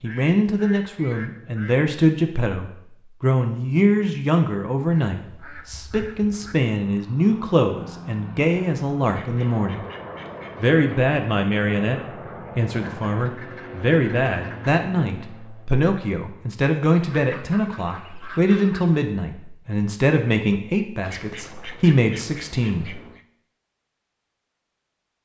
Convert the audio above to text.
He ran into the next room, and there stood Geppetto, grown years younger overnight, spick and span in his new clothes, and gay as a lark in the morning. "Very bad, my Marionette," answered the farmer, "very bad." That night Pinocchio, instead of going to bed at 10 o'clock, waited until midnight, and instead of making 8 baskets, he made 16.